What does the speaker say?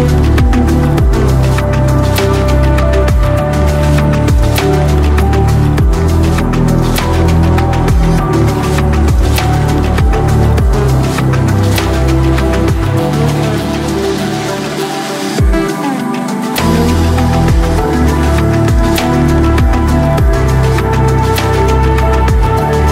(no speech)